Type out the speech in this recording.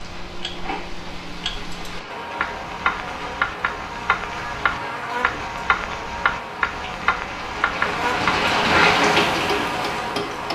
(no speech)